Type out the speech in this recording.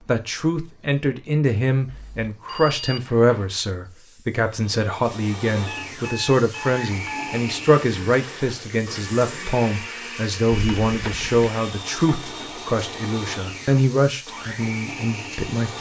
"The truth entered into him and crushed him forever, sir," the captain said hotly again, with a sort of frenzy, and he struck his right fist against his left palm as though he wanted to show how the truth crushed Ilusha. Then he rushed at me and bit my